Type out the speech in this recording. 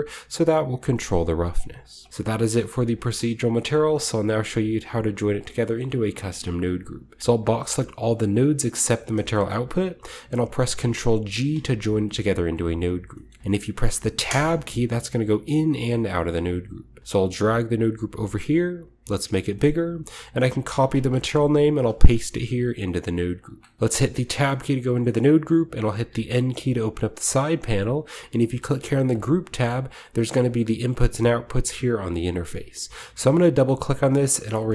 so that will control the roughness. So that is it for the procedural material, so I'll now show you how to join it together into a custom node group. So I'll box select all the nodes except the material output, and I'll press Ctrl G to join it together into a node group. And if you press the tab key, that's going to go in and out of the node group. So I'll drag the node group over here. Let's make it bigger, and I can copy the material name and I'll paste it here into the node group. Let's hit the tab key to go into the node group, and I'll hit the N key to open up the side panel, and if you click here on the group tab, there's going to be the inputs and outputs here on the interface. So I'm going to double click on this, and I'll